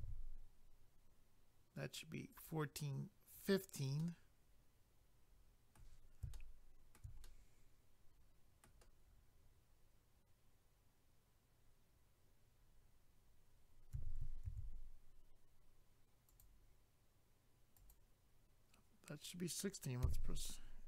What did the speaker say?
That should be 1415. That should be 16. Let's press